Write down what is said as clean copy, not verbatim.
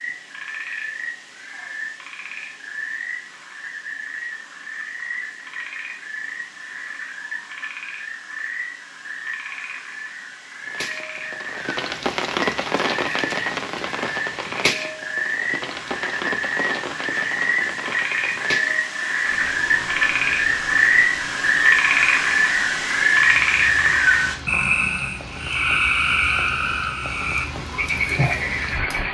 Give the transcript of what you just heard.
(no speech)